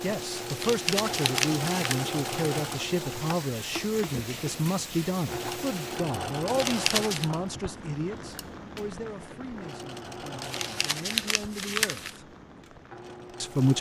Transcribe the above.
Yes, the first doctor that we had when she had carried out the ship at Havre assured me that this must be done. Good God, are all these fellows monstrous idiots? Or is there a Freemason from end to end of the earth? From which